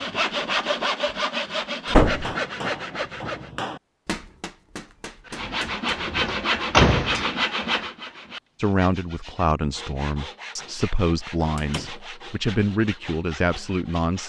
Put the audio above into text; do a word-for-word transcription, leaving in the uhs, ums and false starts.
Surrounded with cloud and storm, supposed lines, which have been ridiculed as absolute nonsense.